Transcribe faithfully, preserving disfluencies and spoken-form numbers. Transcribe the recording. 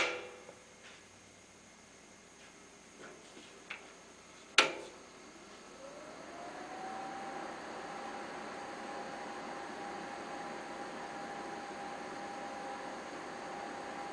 (no speech)